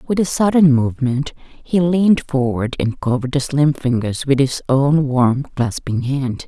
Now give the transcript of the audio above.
With a sudden movement, he leaned forward and covered the slim fingers with his own warm, clasping hand.